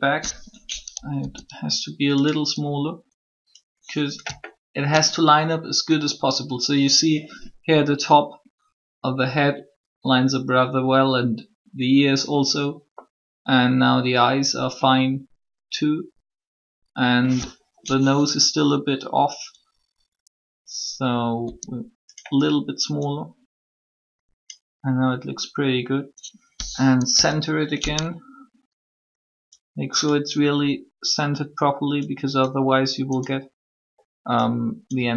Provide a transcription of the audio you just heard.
back. It has to be a little smaller because it has to line up as good as possible. So you see here the top of the head lines up rather well, and the ears also, and now the eyes are fine too, and the nose is still a bit off, so a little bit smaller, and now it looks pretty good. And center it again, make sure it's really centered properly, because otherwise you will get the